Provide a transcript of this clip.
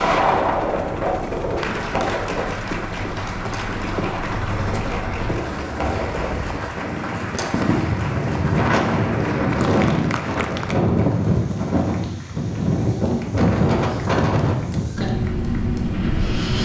(no speech)